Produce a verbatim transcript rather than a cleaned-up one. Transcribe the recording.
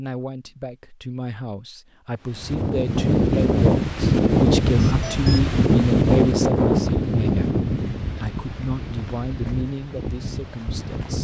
When I went back to my house, I perceived there two black dogs, which came up to me in a very submissive manner. I could not divine the meaning of this circumstance.